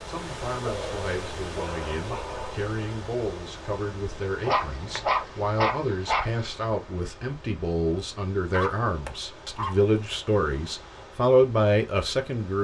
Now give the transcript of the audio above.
Some farmer wives were going in, carrying bowls covered with their aprons, while others passed out with empty bowls under their arms. Village stories, followed by a second group